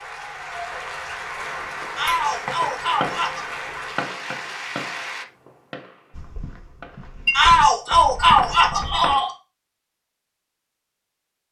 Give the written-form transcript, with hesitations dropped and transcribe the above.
(no speech)